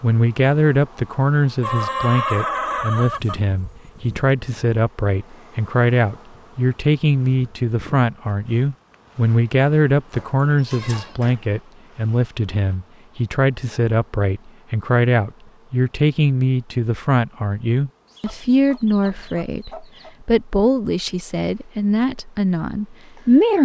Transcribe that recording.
When we gathered up the corners of his blanket and lifted him, he tried to sit upright and cried out, "You're taking me to the front, aren't you?" When we gathered up the corners of his blanket and lifted him, he tried to sit upright and cried out, "You're taking me to the front, aren't you?" Feared nor afraid, but boldly she said, and that anon, "Mary!